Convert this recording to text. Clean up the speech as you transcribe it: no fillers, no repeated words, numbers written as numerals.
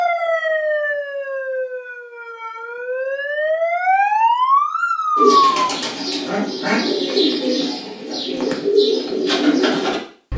(no speech)